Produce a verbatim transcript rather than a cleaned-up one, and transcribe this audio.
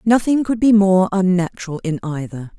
Nothing could be more unnatural in either.